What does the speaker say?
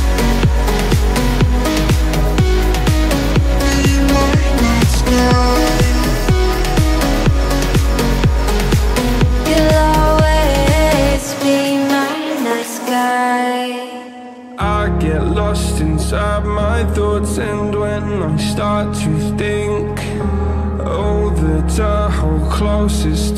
Inside my thoughts, and when I start to think, oh, the closest